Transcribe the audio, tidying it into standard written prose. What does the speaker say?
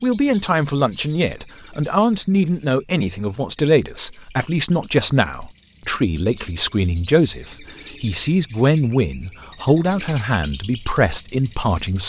We'll be in time for luncheon yet, and Aunt needn't know anything of what's delayed us, at least not just now. Tree lately screening Joseph, he sees Gwen Wynne hold out her hand to be pressed in parting